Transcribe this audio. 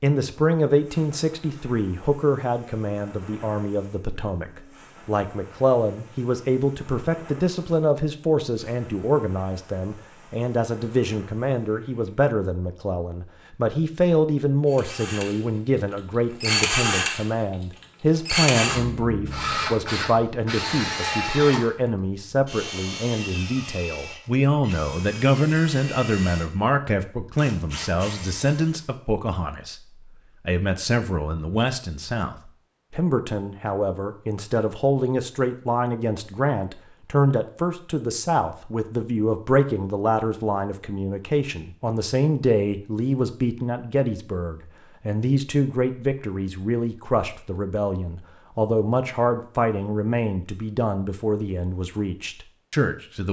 In the spring of 1863, Hooker had command of the Army of the Potomac. Like McClellan, he was able to perfect the discipline of his forces and to organize them, and as a division commander he was better than McClellan, but he failed even more signally when given a great independent command. His plan, in brief, was to fight and defeat a superior enemy separately and in detail. We all know that governors and other men of mark have proclaimed themselves descendants of Pocahontas. I have met several in the West and South. Pemberton, however, instead of holding a straight line against Grant, turned at first to the south with the view of breaking the latter's line of communication. On the same day, Lee was beaten at Gettysburg, and these two great victories really crushed the rebellion, although much hard fighting remained to be done before the end was reached. Church to the